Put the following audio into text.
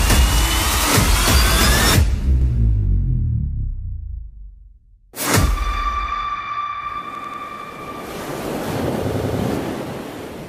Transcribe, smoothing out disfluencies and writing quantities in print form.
(no speech)